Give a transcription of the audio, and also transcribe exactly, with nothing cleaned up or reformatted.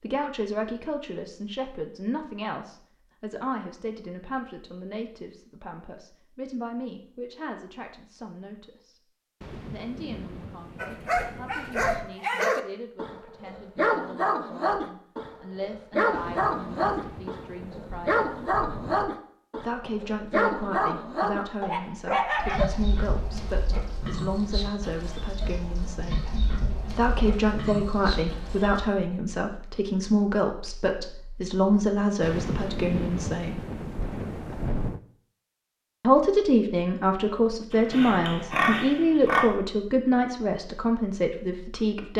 The gauchos are agriculturalists and shepherds, and nothing else, as I have stated in a pamphlet on the natives of the Pampas, written by me, which has attracted some notice. The Indian community have the imagination created with the pretended vision of the and live and die in the midst of these dreams of pride. That cave drank very quietly, without hurrying himself, taking small gulps, but as long as a lazo, as the Patagonians say. That cave drank very quietly, without hurrying himself, taking small gulps, but as long as a lazo, as the Patagonians say. I halted at evening after a course of thirty miles, and eagerly looked forward to a good night's rest to compensate for the fatigue of day.